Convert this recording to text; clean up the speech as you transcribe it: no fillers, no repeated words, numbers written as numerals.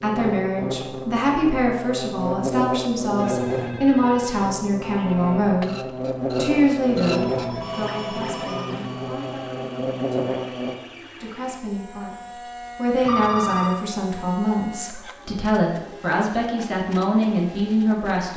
At their marriage, the happy pair first of all established themselves in a modest house near Camberwell Road. 2 years later, going westward to Crespin Park, where they now resided for some 12 months. To tell it, for as Becky sat moaning and beating her breast